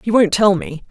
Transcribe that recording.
He won't tell me.